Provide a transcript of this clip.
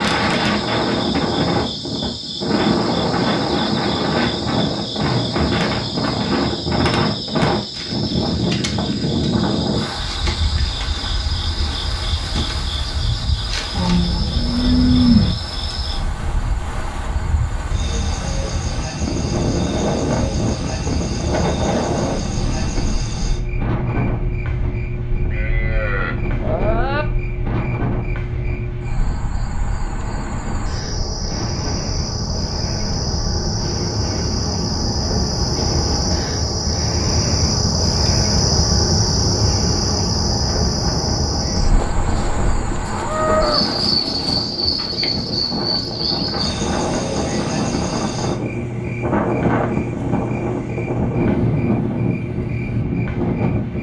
(no speech)